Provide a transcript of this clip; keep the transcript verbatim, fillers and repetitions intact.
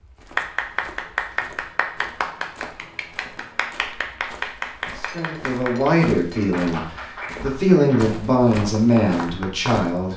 Instead of a wider feeling, the feeling that binds a man to a child,